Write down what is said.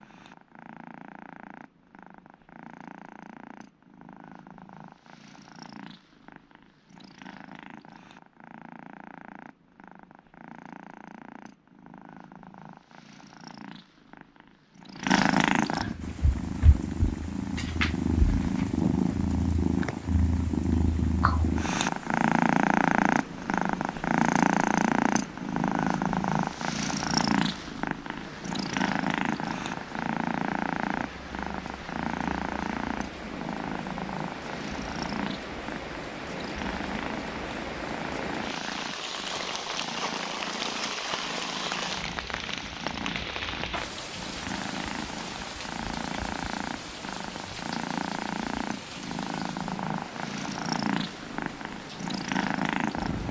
(no speech)